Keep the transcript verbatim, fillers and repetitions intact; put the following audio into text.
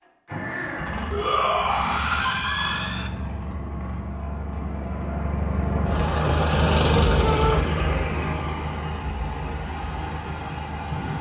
(no speech)